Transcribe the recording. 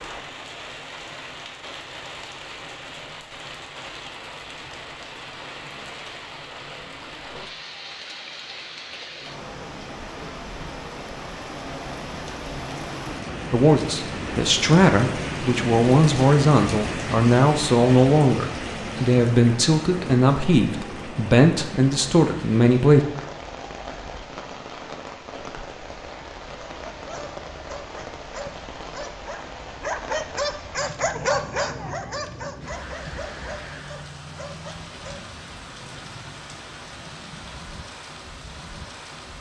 Towards the strata, which were once horizontal, are now so no longer. They have been tilted and upheaved, bent and distorted in many places.